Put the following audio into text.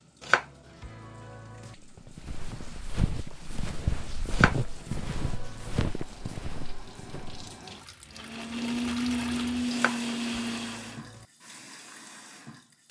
(no speech)